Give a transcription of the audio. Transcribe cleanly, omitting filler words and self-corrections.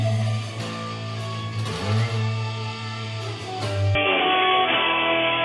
(no speech)